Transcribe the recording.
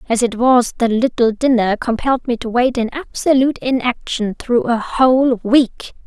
As it was, the little dinner compelled me to wait in absolute inaction through a whole week.